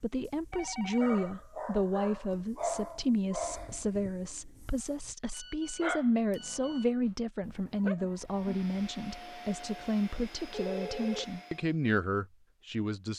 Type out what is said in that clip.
But the Empress Julia, the wife of Septimius Severus, possessed a species of merit so very different from any of those already mentioned as to claim particular attention. I came near her. She was